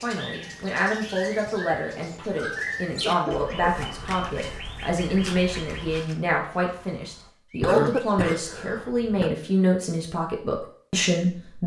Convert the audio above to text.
Finally, when Adam folded up the letter and put it in its envelope back in his pocket, as an intimation that he had now quite finished, the old diplomatist carefully made a few notes in his pocketbook.